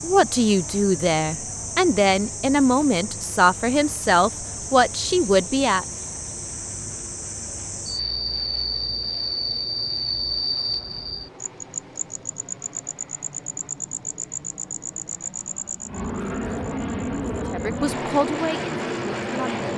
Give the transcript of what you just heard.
"What do you do there?" and then, in a moment, saw for himself what she would be at. The fabric was pulled away